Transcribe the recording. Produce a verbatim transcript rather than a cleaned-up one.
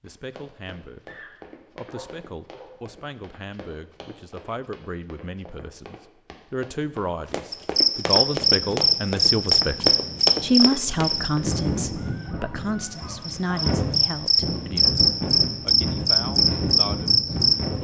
The Speckled Hamburg. Of the speckled or spangled Hamburg, which is a favourite breed with many persons, there are two varieties, the golden speckled and the silver speckled. She must help Constance, but Constance was not easily helped. It is a guinea fowl, lardons,